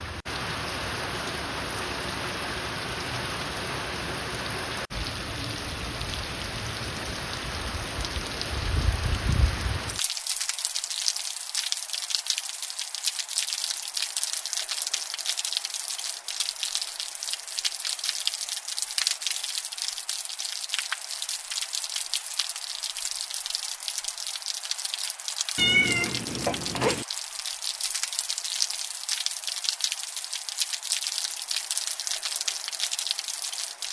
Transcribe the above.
(no speech)